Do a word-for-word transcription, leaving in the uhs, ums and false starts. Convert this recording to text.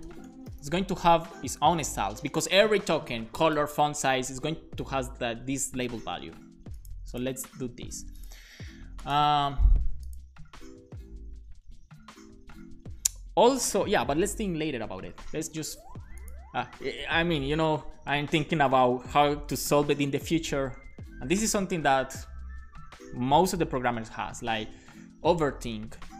it's going to have its own styles because every token, color, font size is going to have that this label value. So let's do this. Um, also, yeah, but let's think later about it. Let's just, uh, I mean, you know, I'm thinking about how to solve it in the future. And this is something that most of the programmers has, like overthink.